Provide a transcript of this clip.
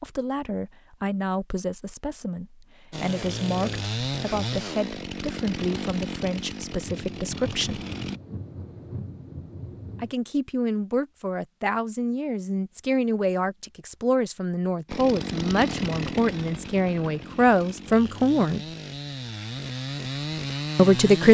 Of the latter I now possess a specimen, and it is marked above the head differently from the French specific description. I can keep you in work for 1,000 years, and scaring away Arctic explorers from the North Pole is much more important than scaring away crows from corn. Over to the